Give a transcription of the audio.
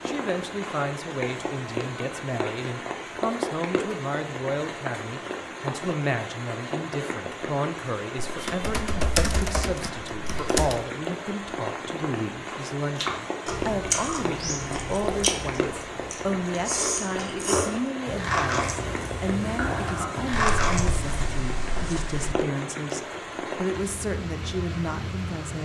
She eventually finds her way to India and gets married and comes home to admire the Royal Academy and to imagine that an indifferent prawn curry is forever an effective substitute for all that we have been taught to believe is luncheon. I have already told you all this once, only at the time it was merely advice, and now it is almost a necessity, these disappearances. But it was certain that she would not confess it.